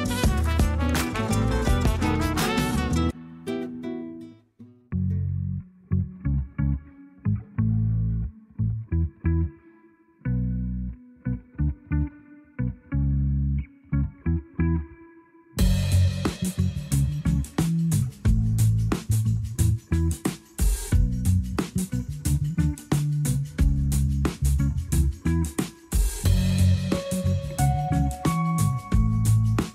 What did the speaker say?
(no speech)